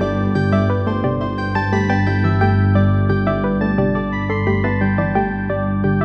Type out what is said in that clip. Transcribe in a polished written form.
(no speech)